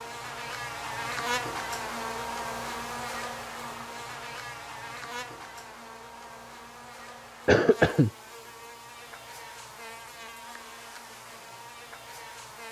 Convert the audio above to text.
(no speech)